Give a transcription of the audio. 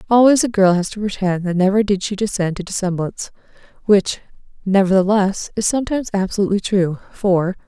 Always a girl has to pretend that never did she descend to dissemblance, which, nevertheless, is sometimes absolutely true, for,